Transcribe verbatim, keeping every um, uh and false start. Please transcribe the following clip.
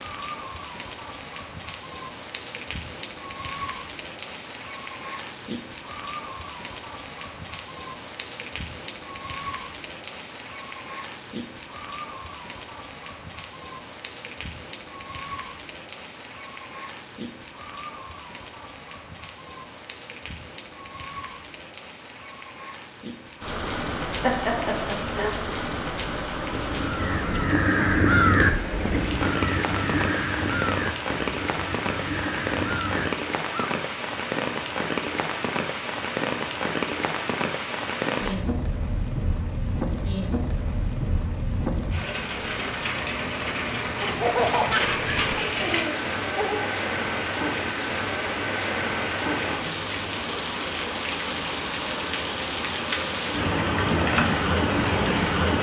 (no speech)